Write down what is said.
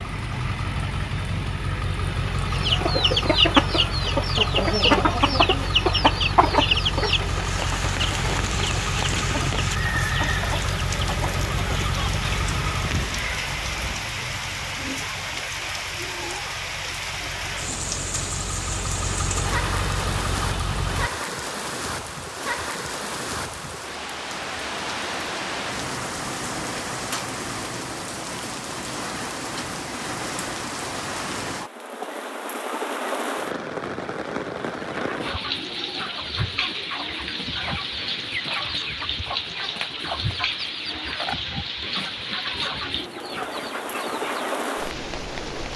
(no speech)